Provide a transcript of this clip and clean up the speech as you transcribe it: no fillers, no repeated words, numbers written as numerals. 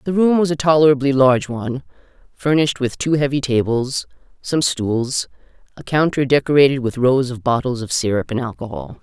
The room was a tolerably large one, furnished with 2 heavy tables, some stools, a counter decorated with rows of bottles of syrup and alcohol.